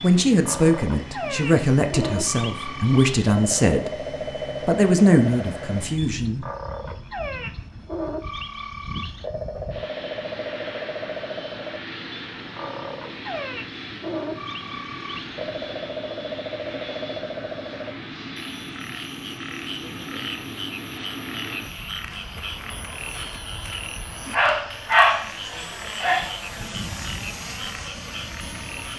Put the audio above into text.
When she had spoken it, she recollected herself and wished it unsaid, but there was no need of confusion.